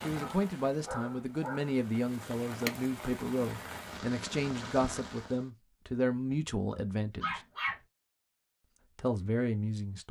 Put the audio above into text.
He was acquainted by this time with a good many of the young fellows of Newspaper Row, and exchanged gossip with them to their mutual advantage. Tells very amusing stories.